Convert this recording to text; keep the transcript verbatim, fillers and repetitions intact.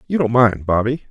You don't mind, Bobby?